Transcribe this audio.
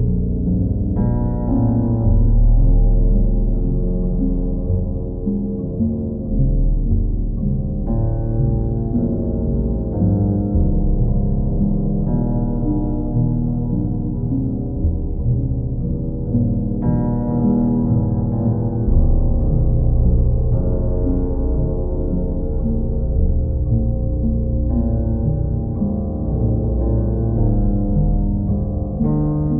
(no speech)